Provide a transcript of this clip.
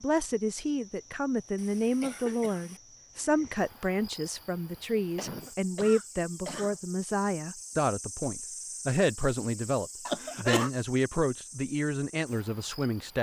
Blessed is he that cometh in the name of the Lord. Some cut branches from the trees and waved them before the Messiah. Dot at the point. A head presently developed. Then, as we approached, the ears and antlers of a swimming stag.